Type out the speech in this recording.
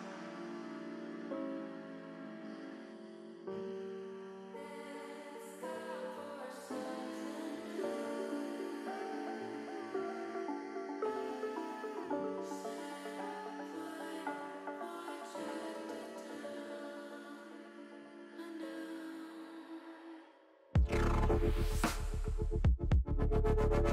(no speech)